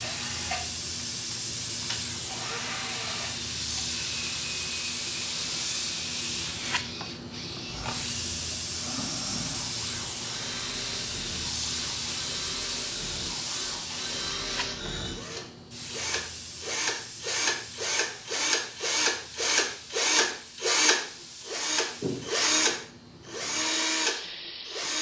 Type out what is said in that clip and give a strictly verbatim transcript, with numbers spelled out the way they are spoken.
(no speech)